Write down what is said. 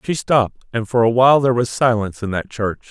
She stopped, and for a while there was silence in that church.